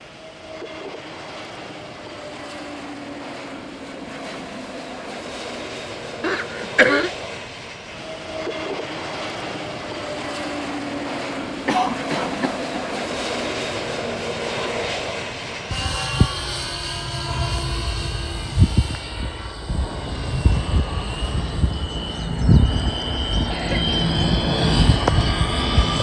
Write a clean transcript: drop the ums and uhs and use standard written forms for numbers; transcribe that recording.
(no speech)